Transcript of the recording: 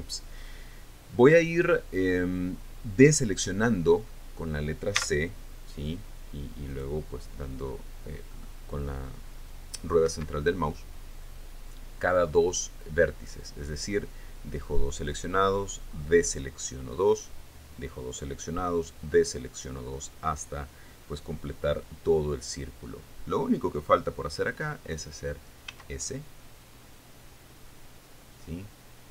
Voy a ir deseleccionando con la letra C, ¿sí? y luego pues dando con la rueda central del mouse cada 2 vértices, es decir, dejo 2 seleccionados, deselecciono 2, dejo 2 seleccionados, deselecciono 2 hasta pues completar todo el círculo. Lo único que falta por hacer acá es hacer S, ¿sí?